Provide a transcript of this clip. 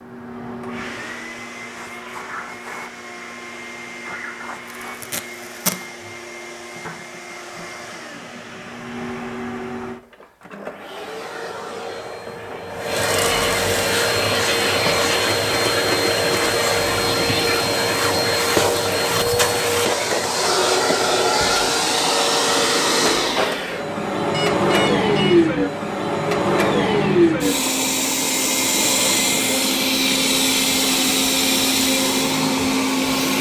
(no speech)